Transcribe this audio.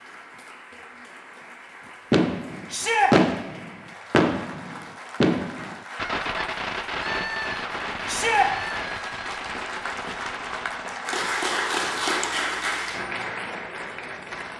(no speech)